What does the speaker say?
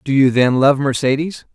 Do you then love Mercedes?